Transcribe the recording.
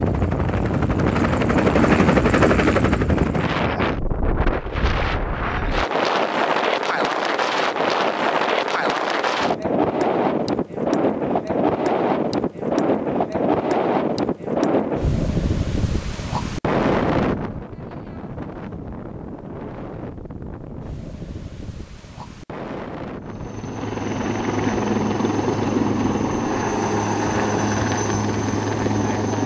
(no speech)